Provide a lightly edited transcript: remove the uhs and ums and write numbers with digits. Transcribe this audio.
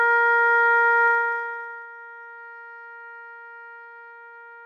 (no speech)